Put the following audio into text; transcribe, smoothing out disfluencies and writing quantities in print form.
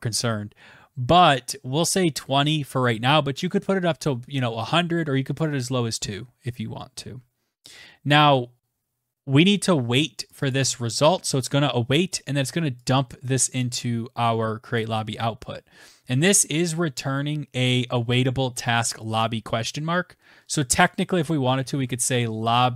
concerned. But we'll say 20 for right now, but you could put it up to, 100, or you could put it as low as 2 if you want to. Now, we need to wait for this result. So it's going to await, and then it's going to dump this into our create lobby output. And this is returning a awaitable task lobby question mark. So technically, if we wanted to, we could say lobby